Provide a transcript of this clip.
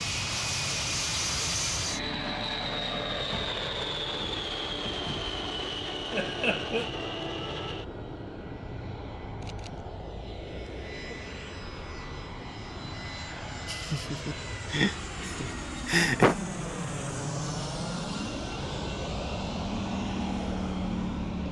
(no speech)